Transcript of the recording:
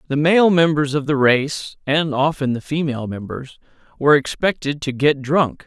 The male members of the race, and often the female members, were expected to get drunk